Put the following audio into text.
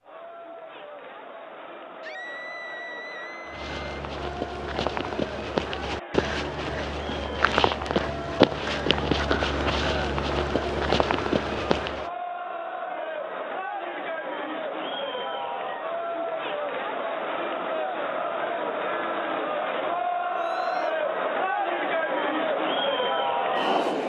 (no speech)